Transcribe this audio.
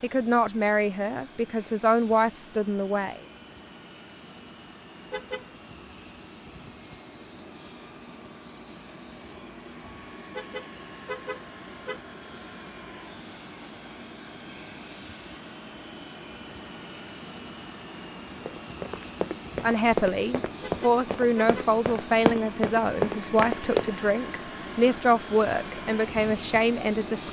He could not marry her because his own wife stood in the way. Unhappily, for through no fault or failing of his own, his wife took to drink, left off work, and became a shame and a disgrace